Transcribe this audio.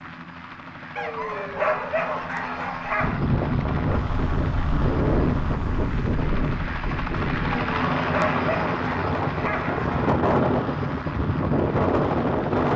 (no speech)